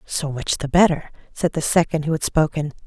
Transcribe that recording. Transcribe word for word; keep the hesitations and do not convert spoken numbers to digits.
"So much the better," said the second who had spoken.